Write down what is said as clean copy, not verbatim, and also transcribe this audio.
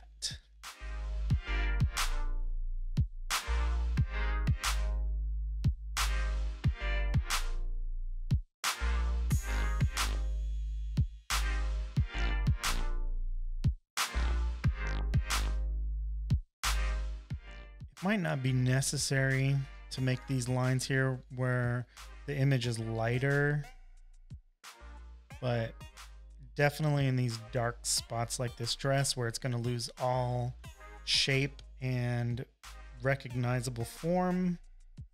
Might not be necessary to make these lines here where the image is lighter, but definitely in these dark spots like this dress where it's going to lose all shape and recognizable form,